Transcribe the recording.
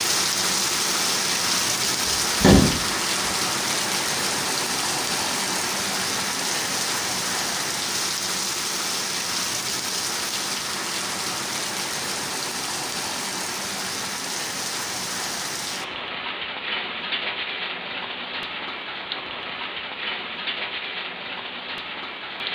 (no speech)